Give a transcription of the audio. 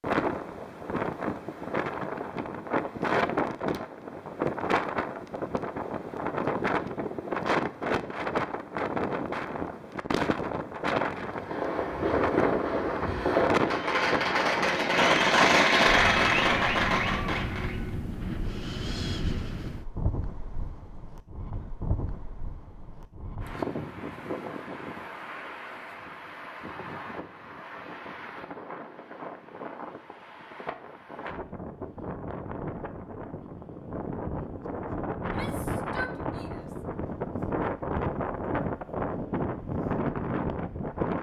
(no speech)